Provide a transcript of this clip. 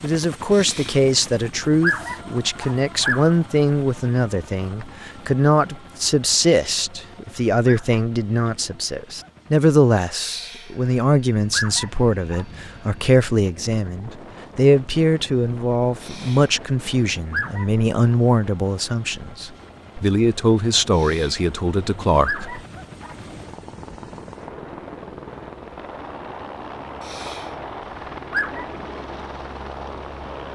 It is of course the case that a truth which connects one thing with another thing could not subsist if the other thing did not subsist. Nevertheless, when the arguments in support of it are carefully examined, they appear to involve much confusion and many unwarrantable assumptions. Villiers told his story as he had told it to Clark.